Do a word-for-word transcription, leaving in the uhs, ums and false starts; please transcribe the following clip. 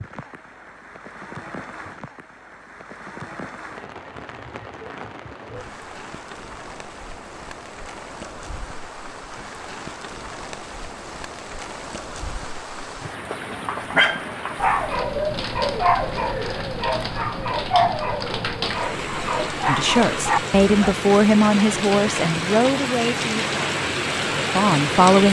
Schurz made him before him on his horse and rode away to his farm, following